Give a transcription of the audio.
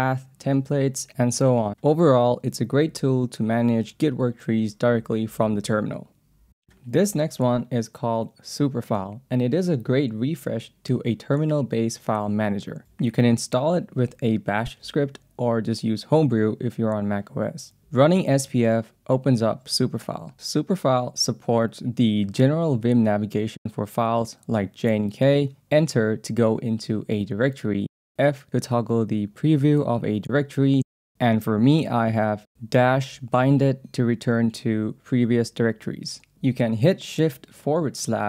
path, templates, and so on. Overall, it's a great tool to manage Git work trees directly from the terminal. This next one is called Superfile, and it is a great refresh to a terminal-based file manager. You can install it with a bash script or just use Homebrew if you're on macOS. Running SPF opens up Superfile. Superfile supports the general Vim navigation for files like J and K, Enter to go into a directory, F to toggle the preview of a directory, and for me I have -binded to return to previous directories. You can hit Shift//